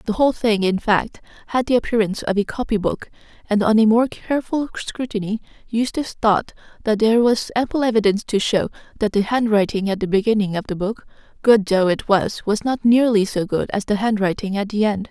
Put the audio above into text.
The whole thing, in fact, had the appearance of a copybook, and on a more careful scrutiny, Eustace thought that there was ample evidence to show that the handwriting at the beginning of the book, good though it was not nearly so good as the handwriting at the end.